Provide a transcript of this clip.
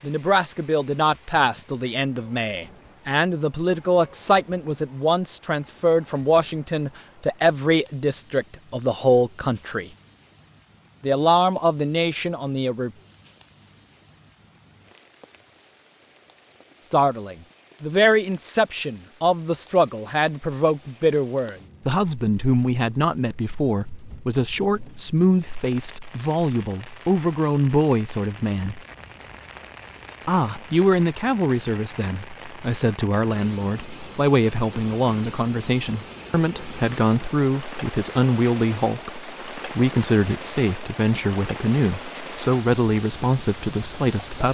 The Nebraska bill did not pass till the end of May, and the political excitement was at once transferred from Washington to every district of the whole country. The alarm of the nation on the startling. The very inception of the struggle had provoked bitter words. The husband, whom we had not met before, was a short, smooth-faced, voluble, overgrown boy sort of man. "Ah, you were in the cavalry service then," I said to our landlord, by way of helping along the conversation. Hermit had gone through with his unwieldy hulk. We considered it safe to venture with a canoe, so readily responsive to the slightest paddle.